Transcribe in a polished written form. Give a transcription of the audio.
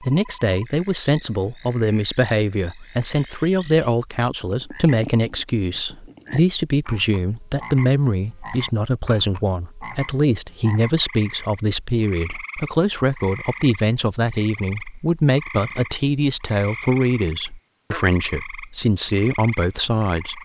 The next day they were sensible of their misbehaviour, and sent 3 of their old counsellors to make an excuse. It is to be presumed that the memory is not a pleasant one. At least he never speaks of this period. A close record of the events of that evening would make but a tedious tale for readers. Friendship, sincere on both sides,